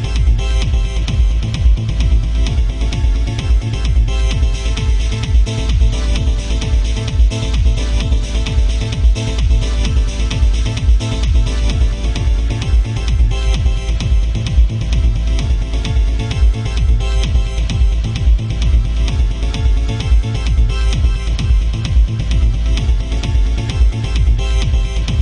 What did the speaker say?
(no speech)